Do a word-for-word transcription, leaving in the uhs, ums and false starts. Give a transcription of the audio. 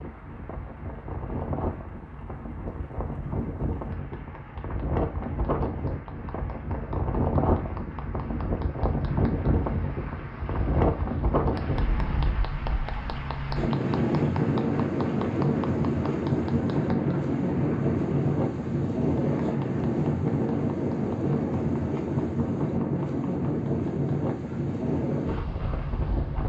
(no speech)